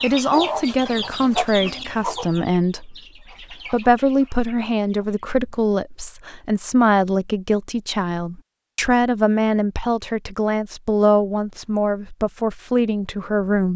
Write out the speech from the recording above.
It is altogether contrary to custom, But Beverly put her hand over the critical lips and smiled like a guilty child. The tread of a man impelled her to glance below once more before fleeing to her room.